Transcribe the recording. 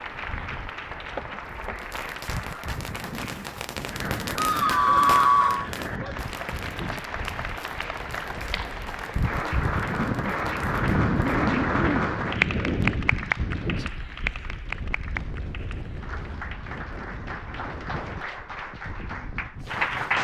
(no speech)